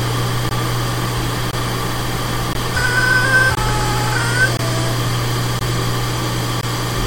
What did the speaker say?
(no speech)